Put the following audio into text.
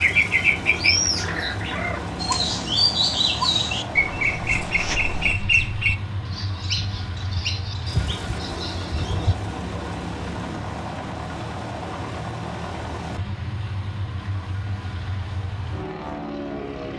(no speech)